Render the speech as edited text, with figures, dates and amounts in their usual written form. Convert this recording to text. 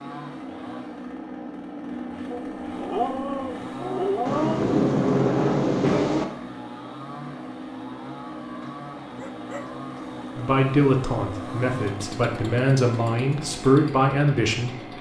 By dilettante methods, but demands a mind spurred by ambition